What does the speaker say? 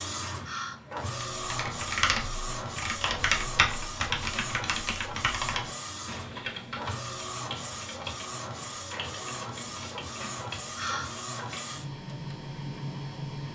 (no speech)